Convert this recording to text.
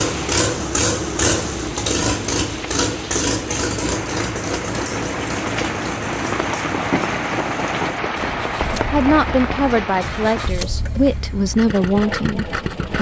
Had not been covered by collectors, wit was never wanting.